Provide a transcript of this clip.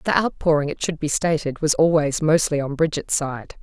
The outpouring, it should be stated, was always mostly on Bridget's side.